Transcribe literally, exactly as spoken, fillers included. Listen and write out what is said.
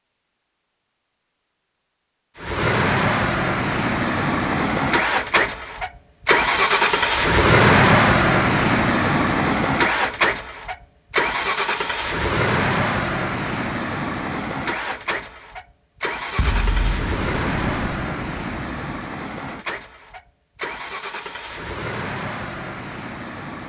(no speech)